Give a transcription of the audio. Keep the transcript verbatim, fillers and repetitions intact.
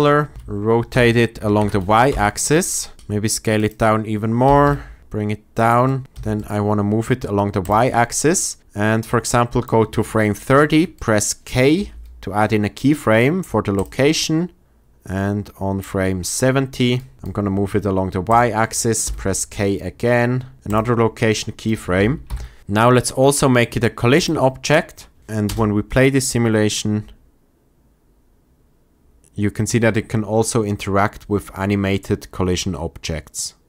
rotate it along the y-axis, maybe scale it down even more, bring it down. Then I want to move it along the y-axis and, for example, go to frame thirty, press K to add in a keyframe for the location. And on frame seventy, I'm going to move it along the y-axis, press K again, another location keyframe. Now let's also make it a collision object. And when we play this simulation, you can see that it can also interact with animated collision objects.